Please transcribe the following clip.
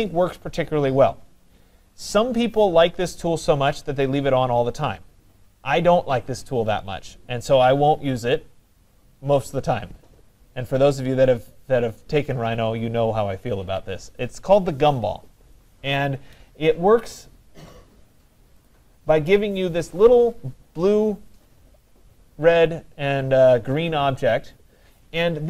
think works particularly well. Some people like this tool so much that they leave it on all the time. I don't like this tool that much, and so I won't use it most of the time. And for those of you that have taken Rhino, you know how I feel about this. It's called the Gumball, and it works by giving you this little blue, red, and green object, and